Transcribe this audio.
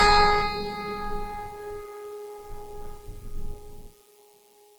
(no speech)